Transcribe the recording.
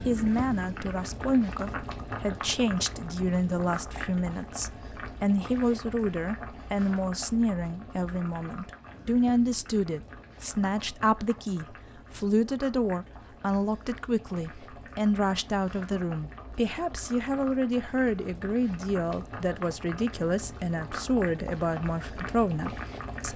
His manner to Raskolnikov had changed during the last few minutes, and he was ruder and more sneering every moment. Dunya understood it, snatched up the key, flew to the door, unlocked it quickly, and rushed out of the room. Perhaps you have already heard a great deal that was ridiculous and absurd about Marfa Petrovna.